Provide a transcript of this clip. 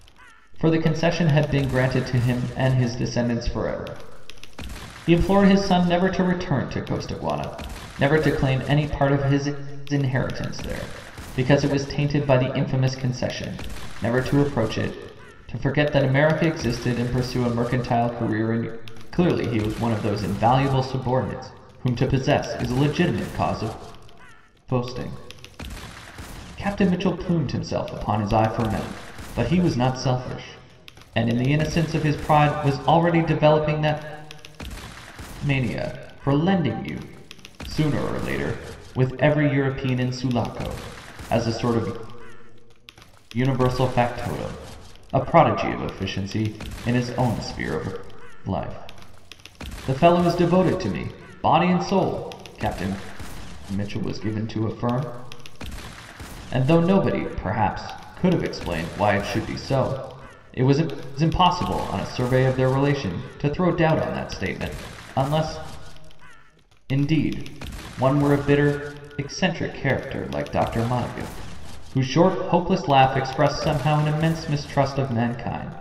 for the concession had been granted to him and his descendants forever. He implored his son never to return to Costaguana, never to claim any part of his inheritance there, because it was tainted by the infamous concession, never to approach it, to forget that America existed and pursue a mercantile career, and clearly he was one of those invaluable subordinates whom to possess is a legitimate cause of boasting. Captain Mitchell plumed himself upon his eye for men, but he was not selfish, and in the innocence of his pride was already developing that mania for lending you, sooner or later, with every European in Sulaco, as a sort of universal factotum, a prodigy of efficiency in his own sphere of life. The fellow is devoted to me, body and soul, Captain Mitchell was given to affirm. And though nobody, perhaps, could have explained why it should be so, it was impossible on a survey of their relation to throw doubt on that statement, unless, indeed, one were a bitter, eccentric character like Dr. Montague, whose short, hopeless laugh expressed somehow an immense mistrust of mankind.